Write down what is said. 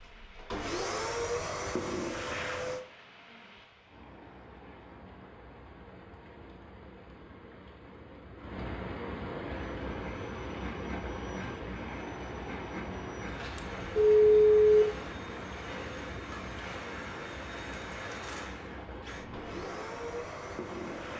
(no speech)